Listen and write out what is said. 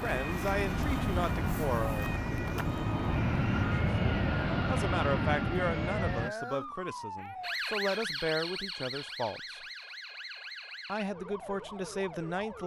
Friends, I entreat you not to quarrel. As a matter of fact, we are none of us above criticism, so let us bear with each other's faults. I had the good fortune to save the 9th